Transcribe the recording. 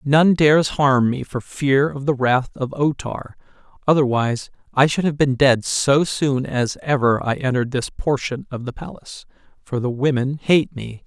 None dares harm me for fear of the wrath of Otar. Otherwise, I should have been dead so soon as ever I entered this portion of the palace, for the women hate me,